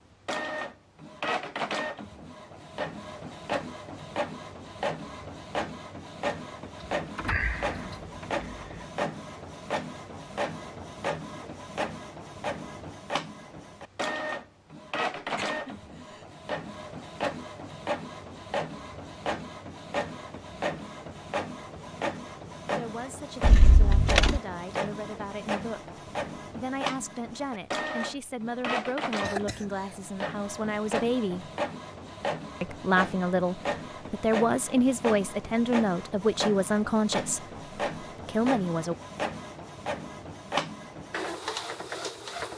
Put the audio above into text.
Such a thing until after Mother died and I read about it in a book. Then I asked Aunt Janet, and she said Mother had broken all the looking glasses in the house when I was a baby. Laughing a little, but there was in his voice a tender note of which he was unconscious. Kilmeny was a...